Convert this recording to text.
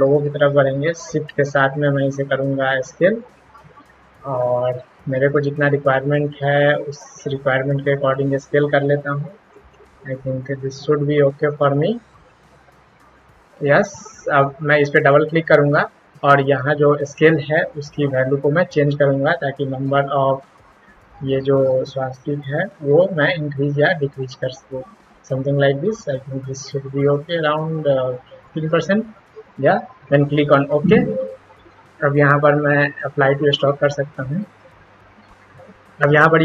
लोगों की तरफ बढ़ेंगे। शिफ्ट के साथ में मैं इसे करूँगा स्केल, और मेरे को जितना रिक्वायरमेंट है उस रिक्वायरमेंट के अकॉर्डिंग स्केल कर लेता हूँ। I think this should be okay for me. Yes, अब मैं इस पर डबल क्लिक करूँगा और यहाँ जो स्केल है उसकी वैल्यू को मैं चेंज करूँगा, ताकि नंबर ऑफ ये जो स्वास्तिक है वो मैं इंक्रीज या डिक्रीज कर सकूँ। Something like this. I think this should be okay, around 15%। या देन क्लिक ऑन ओके। अब यहाँ पर मैं अप्लाई टू स्टॉक कर सकता हूँ। अब यहाँ पर